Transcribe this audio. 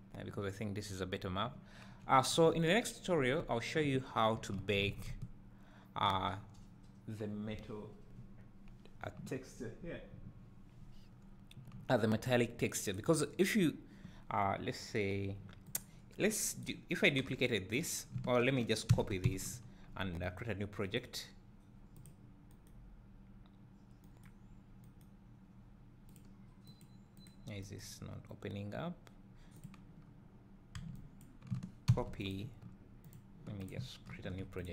because I think this is a better map. So in the next tutorial, I'll show you how to bake the metal texture here, the metallic texture. Because if you if I duplicated this, or let me just copy this and create a new project. Is this not opening up? Copy. Let me just create a new project.